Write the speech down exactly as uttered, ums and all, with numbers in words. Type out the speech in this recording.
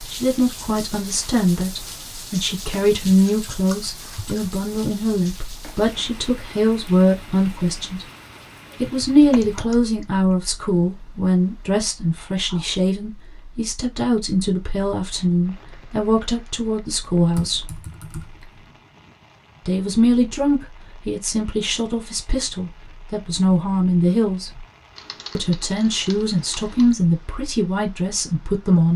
She did not quite understand that, and she carried her new clothes in a bundle in her lap, but she took Hale's word unquestioned. It was nearly the closing hour of school when, dressed and freshly shaven, he stepped out into the pale afternoon and walked up toward the schoolhouse. Dave was merely drunk. He had simply shot off his pistol. That was no harm in the hills. Put her tan shoes and stockings and the pretty white dress and put them on.